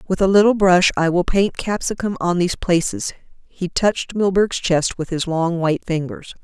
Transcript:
With a little brush, I will paint capsicum on these places." He touched Milburgh's chest with his long white fingers.